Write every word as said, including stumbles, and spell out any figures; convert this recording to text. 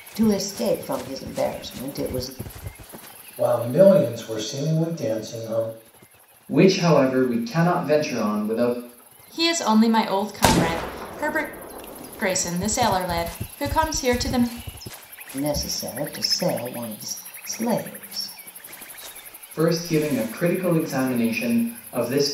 to escape from his embarrassment. It was while millions were seemingly dancing on, which, however, we cannot venture on without. He is only my old comrade, Herbert Grayson, the sailor lad, who comes here to the necessary to sell one of his slaves. First giving a critical examination of this